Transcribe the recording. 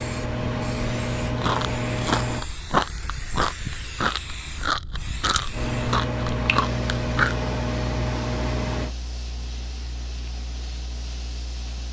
(no speech)